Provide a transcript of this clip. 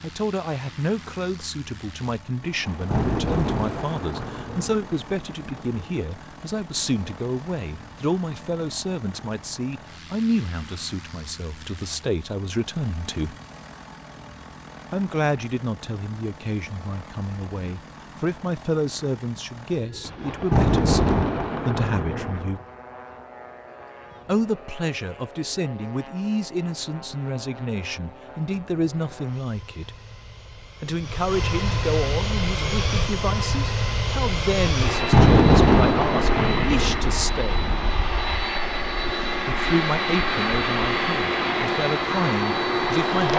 I told her I had no clothes suitable to my condition when I returned to my father's, and so it was better to begin here, as I was soon to go away, that all my fellow servants might see I knew how to suit myself to the state I was returning to. I am glad you did not tell him the occasion of my coming away, for if my fellow servants should guess, it were better so than to have it from you. Oh, the pleasure of descending with ease, innocence, and resignation! Indeed, there is nothing like it. And to encourage him to go on in his wicked devices? How then, Mrs. Jones, could I ask or wish to stay? I threw my apron over my head, and fell a-crying, as if my